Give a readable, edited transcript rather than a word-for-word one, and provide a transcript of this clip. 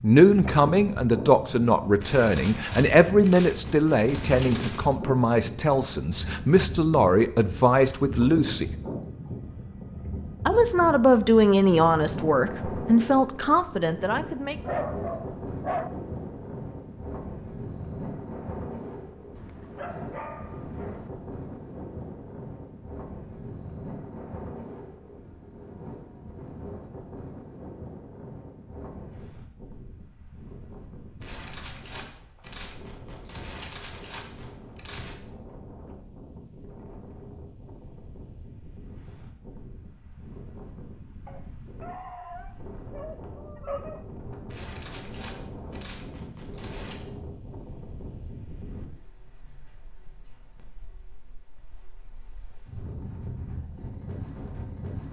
Noon coming, and the doctor not returning, and every minute's delay tending to compromise Tellson's, Mr. Lorry advised with Lucy. I was not above doing any honest work, and felt confident that I could make...